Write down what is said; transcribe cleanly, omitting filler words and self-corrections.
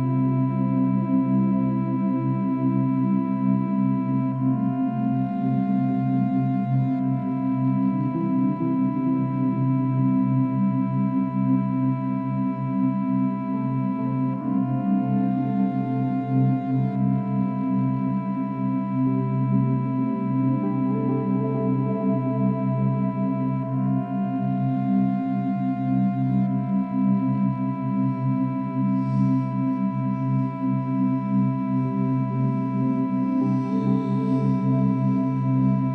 (no speech)